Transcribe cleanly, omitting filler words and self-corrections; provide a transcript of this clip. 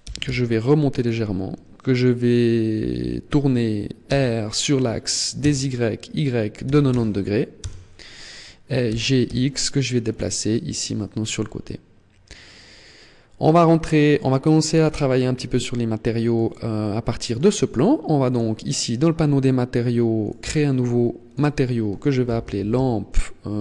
que je vais remonter légèrement, que je vais tourner R sur l'axe des Y de 90 degrés, et j'ai X que je vais déplacer ici maintenant sur le côté. On va commencer à travailler un petit peu sur les matériaux à partir de ce plan. On va donc ici dans le panneau des matériaux créer un nouveau matériau que je vais appeler lampe